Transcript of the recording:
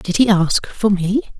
Did he ask for me?